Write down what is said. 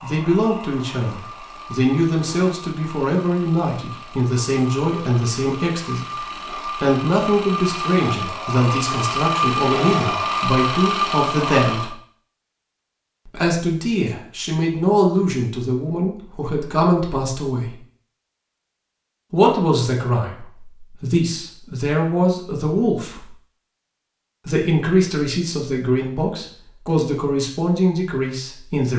They belonged to each other. They knew themselves to be forever united in the same joy and the same ecstasy. And nothing could be stranger than this construction of an idyll by two of the damned. As to Dia, she made no allusion to the woman who had come and passed away. What was the crime? This: there was the wolf. The increased receipts of the green box caused a corresponding decrease in the